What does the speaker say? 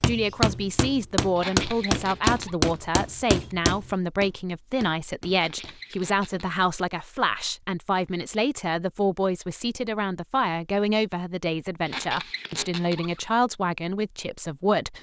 Julia Crosby seized the board and pulled herself out of the water, safe now from the breaking of thin ice at the edge. She was out of the house like a flash, and 5 minutes later, the 4 boys were seated around the fire going over the day's adventure, in loading a child's wagon with chips of wood.